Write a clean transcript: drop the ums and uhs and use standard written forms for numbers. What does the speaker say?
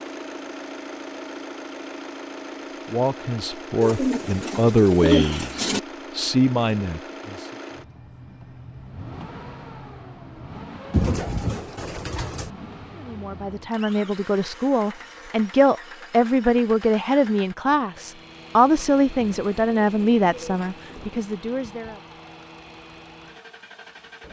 Walk henceforth in other ways. See my neck. Anymore by the time I'm able to go to school. And guilt, everybody will get ahead of me in class. All the silly things that were done in Avonlea that summer, because the doers there